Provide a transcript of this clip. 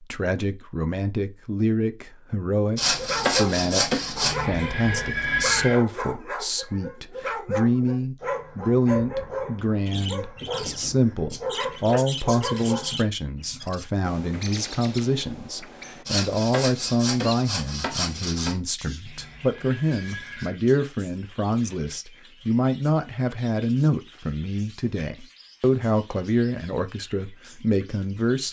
Tragic, romantic, lyric, heroic, dramatic, fantastic, soulful, sweet, dreamy, brilliant, grand, simple, all possible expressions are found in his compositions, and all are sung by him on his instrument. But for him, my dear friend Franz Liszt, you might not have had a note from me today. Showed how clavier and orchestra may converse